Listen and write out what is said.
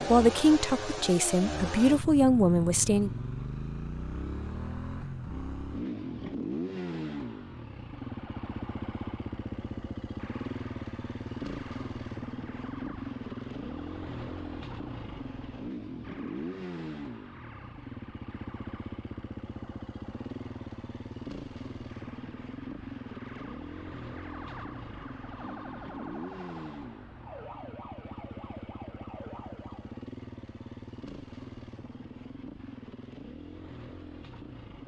While the king talked with Jason, a beautiful young woman was standing.